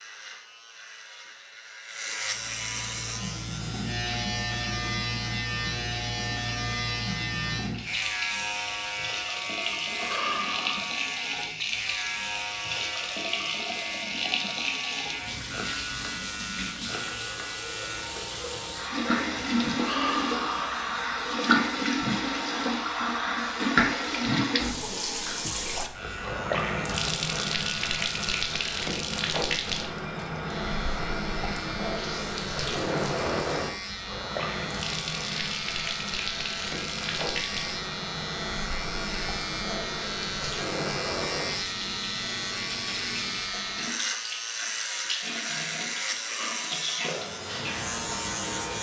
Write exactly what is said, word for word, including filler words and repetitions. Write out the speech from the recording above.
(no speech)